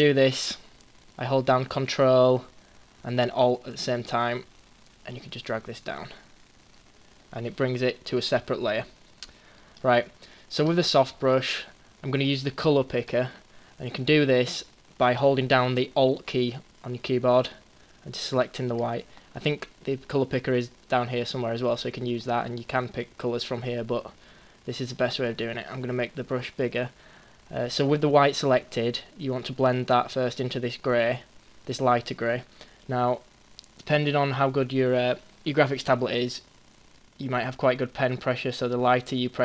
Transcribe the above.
do this, I hold down Control and then Alt at the same time, and you can just drag this down and it brings it to a separate layer. Right, so with the soft brush I'm going to use the colour picker, and you can do this by holding down the Alt key on your keyboard and selecting the white. I think the colour picker is down here somewhere as well, so you can use that, and you can pick colours from here, but this is the best way of doing it. I'm going to make the brush bigger. So with the white selected, you want to blend that first into this grey, this lighter grey. Now, depending on how good your graphics tablet is, you might have quite good pen pressure, so the lighter you press